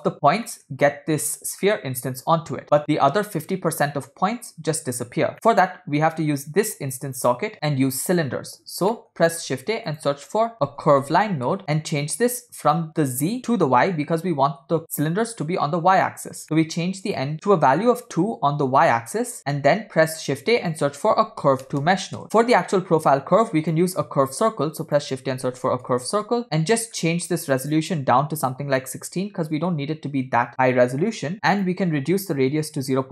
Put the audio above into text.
the points get this sphere instance onto it, but the other 50% of points just disappear. For that, we have to use this instance socket and use cylinders. So press Shift A and search for a curve line node and change this from the Z to the Y because we want the cylinders to be on the Y axis. So we change the end to a value of 2 on the Y axis and then press Shift A and search for a curve to mesh node. For the actual profile curve, we can use a curve circle. So press Shift A and search for a curve circle and just change this resolution down to something like 16 because we don't need it to be that high resolution, and we can reduce the radius to 0.5